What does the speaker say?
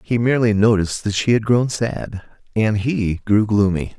He merely noticed that she had grown sad, and he grew gloomy.